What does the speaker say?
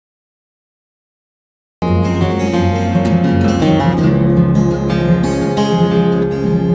(no speech)